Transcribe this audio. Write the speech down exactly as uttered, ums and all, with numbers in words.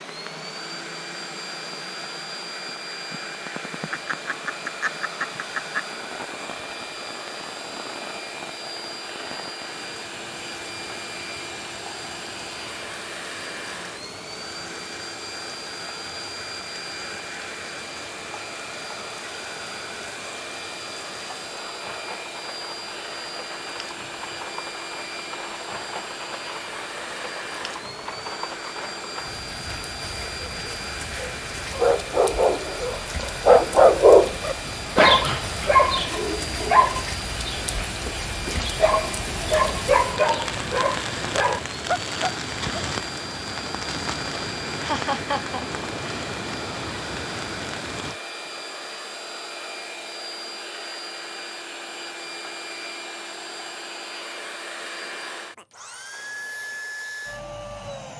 (no speech)